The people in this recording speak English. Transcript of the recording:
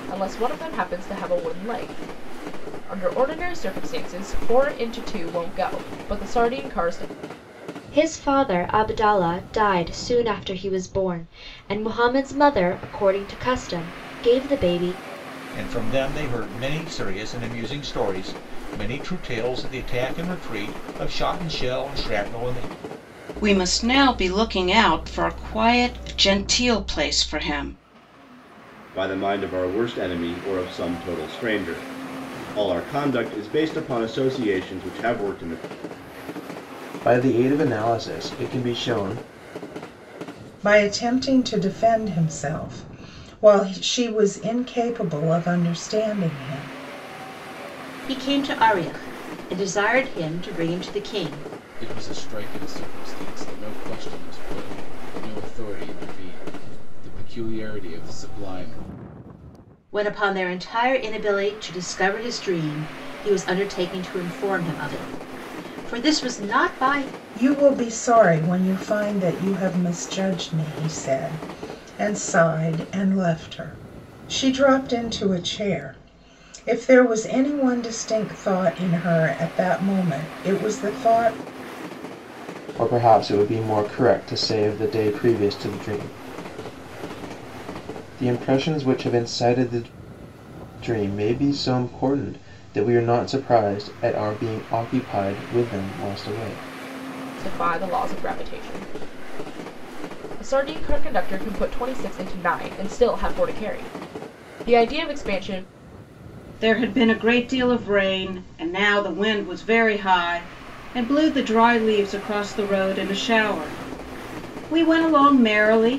unless one of them happens to have a wooden leg. Under ordinary circumstances, 4 into 2 won't go, but the sardine cars don't. His father, Abdallah, died soon after he was born, and Muhammad's mother, according to custom, gave the baby. And from them they heard many serious and amusing stories, many true tales of the attack and retreat, of shot and shell and shrapnel and... We must now be looking out for a quiet, genteel place for him. By the mind of our worst enemy or of some total stranger. All our conduct is based upon associations which have worked in the... By the aid of analysis, it can be shown by attempting to defend himself, while she was incapable of understanding him. He came to Ariach and desired him to bring him to the king. It was a striking circumstance that no question was put, no authority intervened, the peculiarity of the sublime. When upon their entire inability to discover his dream, he was undertaking to inform him of it. For this was not by... You will be sorry when you find that you have misjudged me, he said, and sighed and left her. She dropped into a chair. If there was any one distinct thought in her at that moment, it was the thought... Or perhaps it would be more correct to say of the day previous to the dream. The impressions which have incited the dream may be so important that we are not surprised at our being occupied with them whilst awake. Defy the laws of gravitation. A sardine car conductor can put 26 into 9 and still have 4 to carry. The idea of expansion... There had been a great deal of rain, and now the wind was very high, and blew the dry leaves across the road in a shower. We went along merrily,